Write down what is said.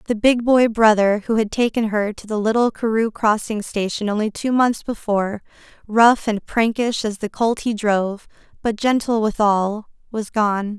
The big boy brother who had taken her to the little Karoo crossing station only 2 months before, rough and prankish as the colt he drove, but gentle withal, was gone.